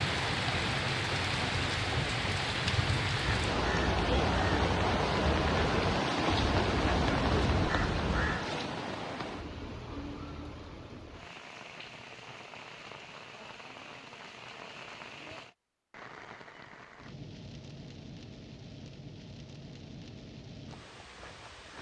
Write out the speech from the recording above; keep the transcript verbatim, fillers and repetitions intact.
(no speech)